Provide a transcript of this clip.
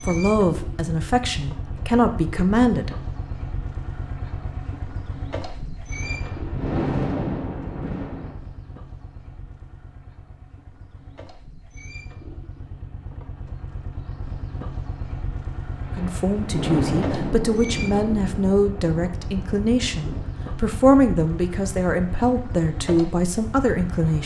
For love, as an affection, cannot be commanded. Conform to duty, but to which men have no direct inclination, performing them because they are impelled thereto by some other inclination.